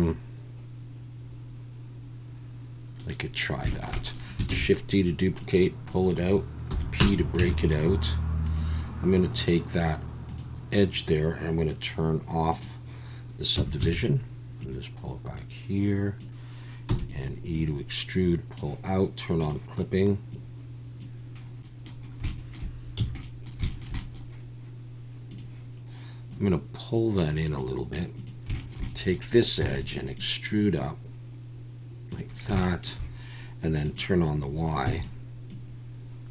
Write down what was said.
I could try that. Shift D to duplicate, pull it out, P to break it out. I'm going to take that edge there and I'm going to turn off the subdivision. I'll just pull it back here, and E to extrude, pull out, turn on clipping. I'm going to pull that in a little bit, take this edge and extrude up like that, and then turn on the Y.